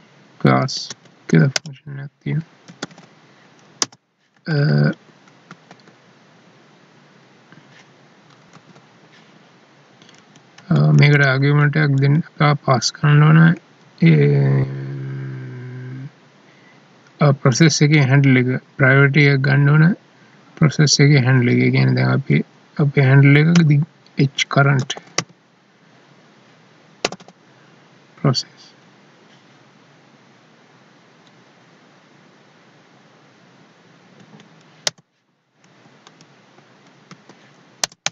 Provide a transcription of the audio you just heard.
كلاس كده فانكشنات دي මේකට ආගියුමන්ට් එකක් දෙන්න පාස් කරන්න ඕන process එකේ handle එක priority එක ගන්න ඕන process එකේ handle එක කියන්නේ දැන් අපේ handle එකකදී h current process